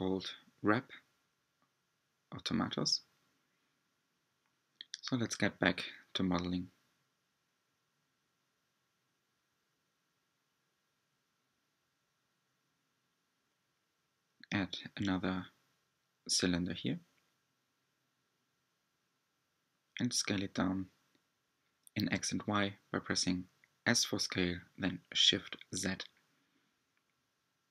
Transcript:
called wrap automatas. So let's get back to modeling. Add another cylinder here and scale it down in X and Y by pressing S for scale, then Shift Z.